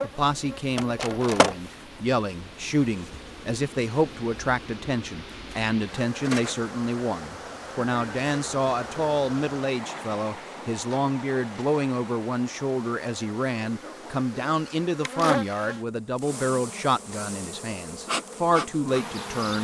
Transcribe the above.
The posse came like a whirlwind, yelling, shooting, as if they hoped to attract attention, and attention they certainly won. For now Dan saw a tall, middle-aged fellow, his long beard blowing over one shoulder as he ran, come down into the farmyard with a double-barreled shotgun in his hands. Far too late to turn,